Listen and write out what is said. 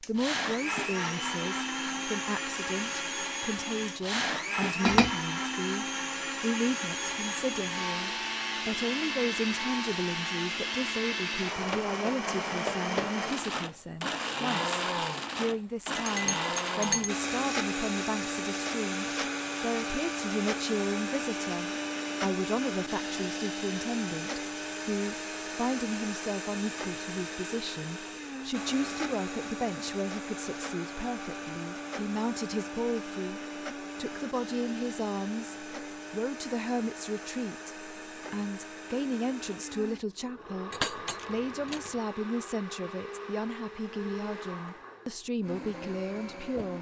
The more gross illnesses, from accident, contagion, and malignancy, we need not consider here, but only those intangible injuries that disable people who are relatively sound in a physical sense. Thus, during this time, when he was starving upon the banks of a stream, there appeared to him a cheering visitor. I would honour the factory superintendent, who, finding himself unequal to his position, should choose to work at the bench where he could succeed perfectly. He mounted his palfrey, took the body in his arms, rode to the hermit's retreat, and, gaining entrance to a little chapel, laid on a slab in the centre of it the unhappy Guilliadun. The stream will be clear and pure,